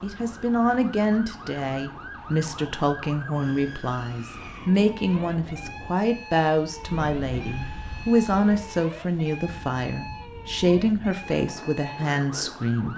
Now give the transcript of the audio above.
"It has been on again to day," Mr. Tulkinghorn replies, making one of his quiet bows to my lady, who is on a sofa near the fire, shading her face with a hand screen.